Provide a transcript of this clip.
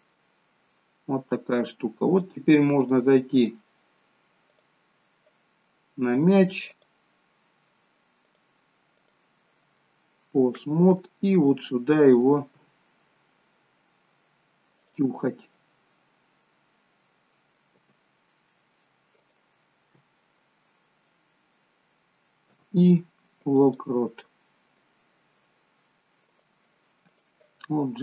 Вот такая штука. Вот теперь можно зайти на мяч. Осмод. И вот сюда его тюхать. И локрот. Вот